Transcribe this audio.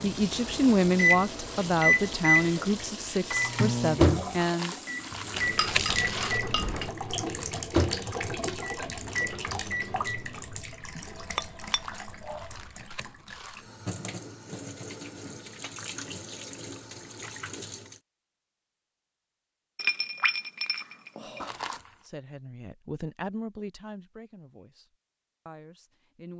The Egyptian women walked about the town in groups of 6 or 7, and said Henriette, with an admirably timed break in her voice. Fires in